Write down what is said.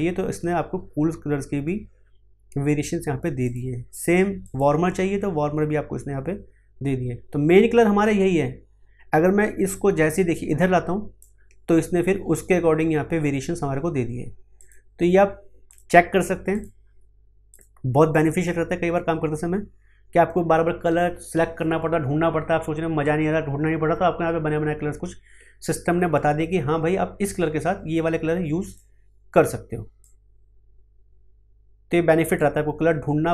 ये तो इसने आपको कूल कलर्स के भी वेरिएशंस यहाँ पे दे दिए हैं। सेम वार्मर चाहिए तो वार्मर भी आपको इसने यहाँ पे दे दिए। तो मेन कलर हमारा यही है। अगर मैं इसको जैसे देखिए इधर लाता हूँ तो इसने फिर उसके अकॉर्डिंग यहाँ पे वेरिएशंस हमारे को दे दिए। तो ये आप चेक कर सकते हैं, बहुत बेनिफिशियल रहता है कई बार काम करते समय कि आपको बार बार कलर सेलेक्ट करना पड़ता, ढूंढना पड़ता, आप सोच रहे हैं मज़ा नहीं आ रहा, ढूंढना नहीं पड़ता। तो आपको यहाँ पे बने बनाए कलर्स कुछ सिस्टम ने बता दिया कि हाँ भाई आप इस कलर के साथ ये वाले कलर यूज़ कर सकते हो। तो ये बेनिफिट रहता है आपको कलर ढूंढना